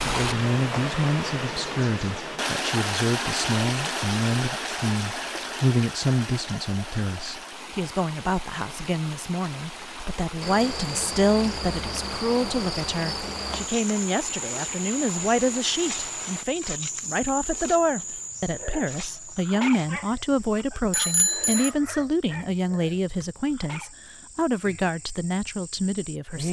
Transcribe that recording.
It was in one of these moments of obscurity that she observed a small and random form moving at some distance on the terrace. He is going about the house again this morning, but that white and still that it is cruel to look at her. She came in yesterday afternoon as white as a sheet, and fainted right off at the door. That at Paris, a young man ought to avoid approaching, and even saluting a young lady of his acquaintance, out of regard to the natural timidity of her